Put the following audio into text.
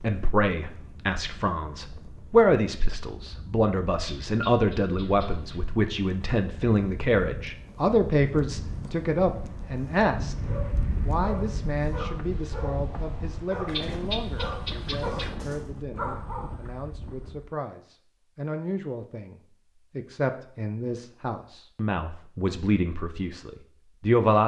"And pray," asked Franz, "where are these pistols, blunderbusses, and other deadly weapons with which you intend filling the carriage?" Other papers took it up and asked why this man should be despoiled of his liberty any longer. Guests heard the dinner announced with surprise, an unusual thing, except in this house. Mouth was bleeding profusely. Diavolacci